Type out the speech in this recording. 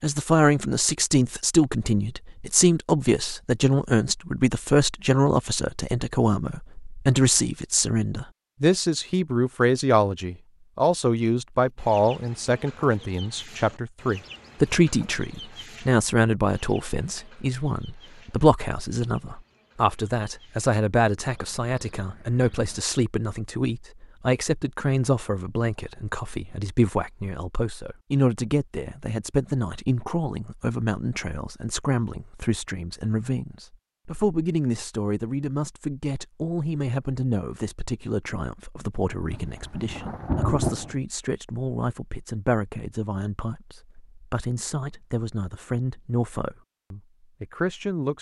As the firing from the 16th still continued, it seemed obvious that General Ernst would be the first general officer to enter Coamo and to receive its surrender. This is Hebrew phraseology, also used by Paul in 2 Corinthians chapter 3. The treaty tree, now surrounded by a tall fence, is one. The blockhouse is another. After that, as I had a bad attack of sciatica and no place to sleep and nothing to eat, I accepted Crane's offer of a blanket and coffee at his bivouac near El Poso. In order to get there, they had spent the night in crawling over mountain trails and scrambling through streams and ravines. Before beginning this story, the reader must forget all he may happen to know of this particular triumph of the Puerto Rican expedition. Across the street stretched more rifle pits and barricades of iron pipes. But in sight there was neither friend nor foe. A Christian looks